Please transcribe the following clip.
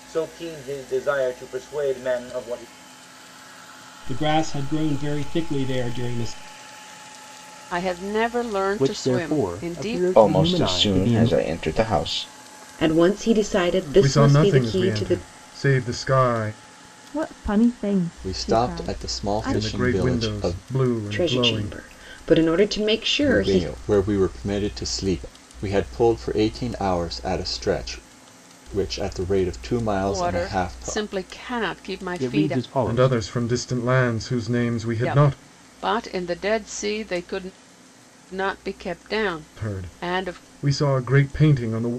so keen his desire to persuade men of what he... The grass had grown very thickly there during this. I have never learned to swim in deep... Almost as soon as I entered the house. And once he decided this must be the key to the... Save the sky. What funny thing. We stopped at the small fishing village of blue Treasure Chamber. But in order to make sure where we were permitted to sleep, we had pulled for 18 hours at a stretch, which at the rate of 2.5 miles simply cannot keep my feet up. And others from distant lands whose names we had not. But in the Dead Sea they could not be kept down. And we saw a great painting on the